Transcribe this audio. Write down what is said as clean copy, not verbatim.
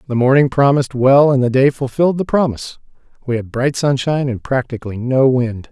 The morning promised well, and the day fulfilled the promise. We had bright sunshine and practically no wind.